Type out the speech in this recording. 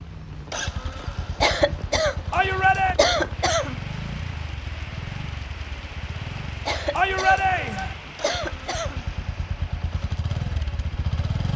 Are you ready? Are you ready?